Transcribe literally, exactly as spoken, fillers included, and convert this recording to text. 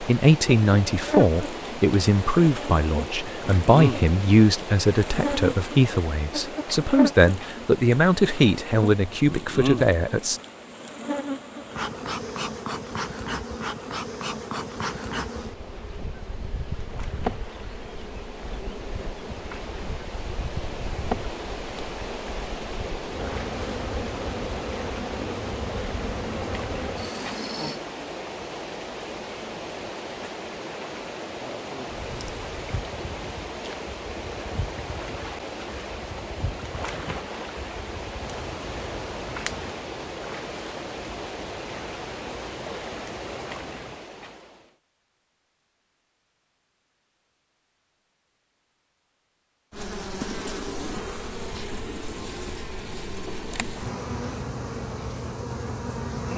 In eighteen ninety-four, it was improved by Lodge and by him used as a detector of ether waves. Suppose then that the amount of heat held in a cubic foot of air at